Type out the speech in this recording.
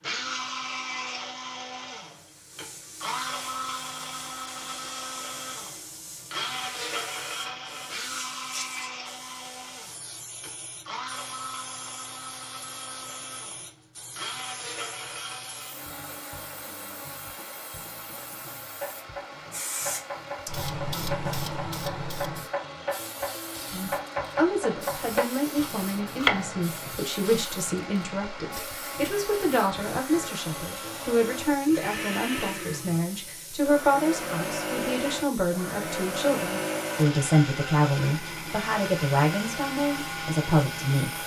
Elizabeth had been lately forming an intimacy which she wished to see interrupted. It was with the daughter of Mr. Shepherd, who had returned after an unprosperous marriage to her father's house with the additional burden of 2 children. We descended the cavalry, but how to get the wagons down there was a puzzle to me.